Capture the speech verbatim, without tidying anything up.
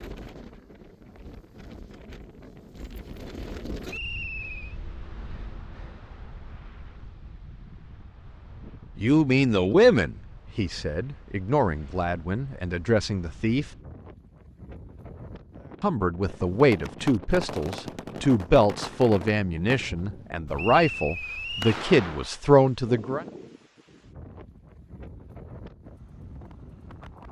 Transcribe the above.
You mean the women, he said, ignoring Gladwin and addressing the thief. Encumbered with the weight of two pistols, two belts full of ammunition, and the rifle, the kid was thrown to the ground.